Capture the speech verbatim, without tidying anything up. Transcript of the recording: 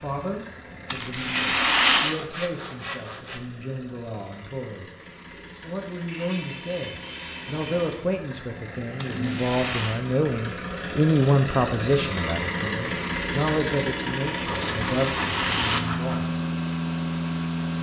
Father, said Benito, he replaced himself between Gringoire and Paul. What were you going to say? No real acquaintance with the thing is involved in our knowing any one proposition about a thing. Knowledge of its nature and above things is more.